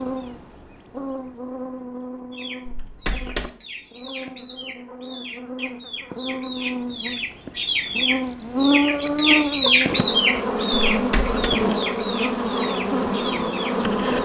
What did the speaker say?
(no speech)